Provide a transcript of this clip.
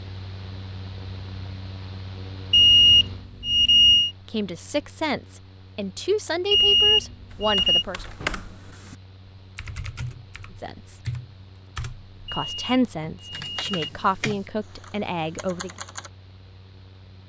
Came to 6 cents. And 2 Sunday papers, 1 for the person. Cents. Cost 10 cents. She made coffee and cooked an egg over the...